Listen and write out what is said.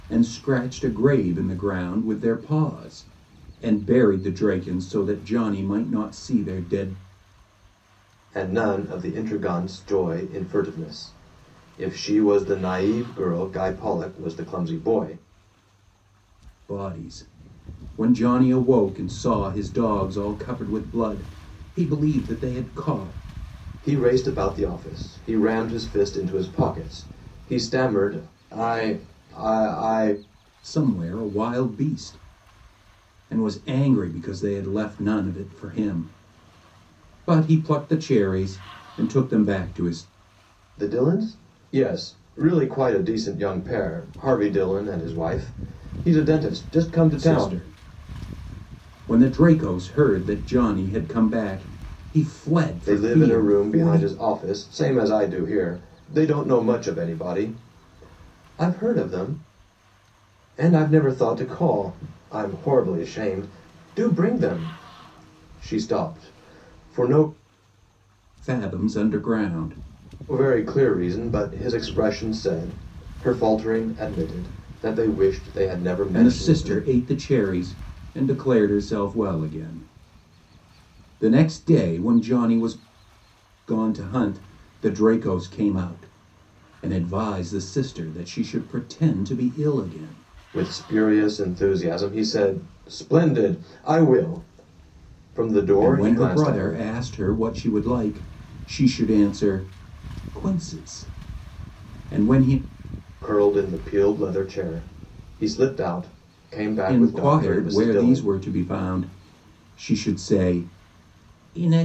and scratched a grave in the ground with their paws, and buried the Drakens so that Johnny might not see their dead. Had none of the intrigant's joy in furtiveness. If she was the naive girl, Guy Pollock was the clumsy boy. Bodies. When Johnny awoke and saw his dogs all covered with blood, he believed that they had caught. He raced about the office. He rammed his fist into his pockets. He stammered, I... Somewhere a wild beast, and was angry because they had left none of it for him. But he plucked the cherries and took them back to his... The Dillons? Yes, really quite a decent young pair, Harvey Dillon and his wife. He's a dentist, just come to town. When the Dracos heard that Johnny had come back, he fled for fear. They live in a room behind his office, same as I do here. They don't know much of anybody. I've heard of them, and I've never thought to call. I'm horribly ashamed. Do bring them. She stopped. For no fathoms underground. For a very clear reason, but his expression said, her faltering admitted, that they wished they had never mentioned. And the sister ate the cherries and declared herself well again. The next day, when Johnny was gone to hunt, the Dracos came out and advised the sister that she should pretend to be ill again. With spurious enthusiasm, he said, Splendid, I will. From the door, and when her brother asked her what she would like, she should answer, quinces. And when he curled in the peeled leather chair, he slipped out, came back with inquired where these were to be found, she should say, in a